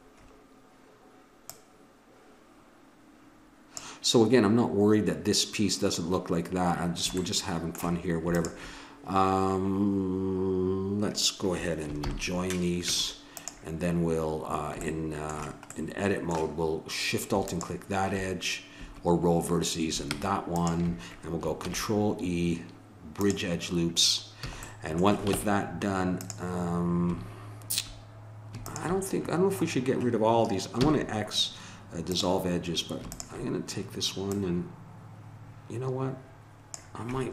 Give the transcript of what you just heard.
So again, I'm not worried that this piece doesn't look like that. We're just having fun here, whatever. Let's go ahead and join these, and then we'll in edit mode we'll shift alt and click that edge, or roll vertices and that one, and we'll go Control E, bridge edge loops, and with that done, I don't know if we should get rid of all these. I'm going to X dissolve edges, but I'm going to take this one, and you know what? I might